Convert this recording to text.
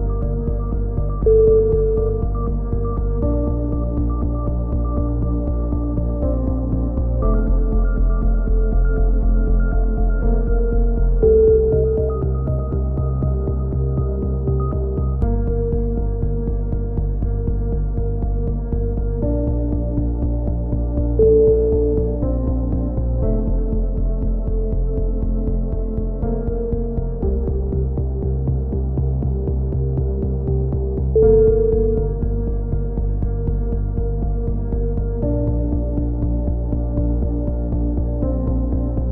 (no speech)